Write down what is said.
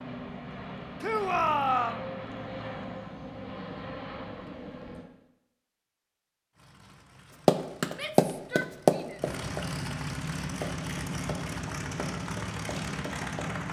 (no speech)